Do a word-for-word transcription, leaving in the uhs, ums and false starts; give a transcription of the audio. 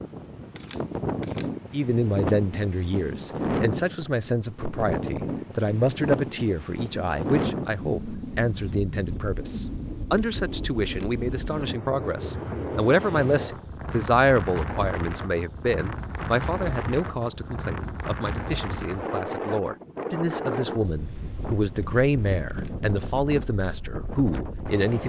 even in my then tender years, and such was my sense of propriety that I mustered up a tear for each eye, which, I hope, answered the intended purpose. Under such tuition we made astonishing progress, and whatever my less desirable acquirements may have been, my father had no cause to complain of my deficiency in classic lore. The wickedness of this woman, who was the grey mare, and the folly of the master, who, in anything